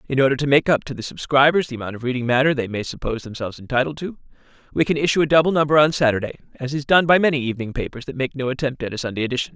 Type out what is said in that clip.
In order to make up to the subscribers the amount of reading matter they may suppose themselves entitled to, we can issue a double number on Saturday, as is done by many evening papers that make no attempt at a Sunday edition.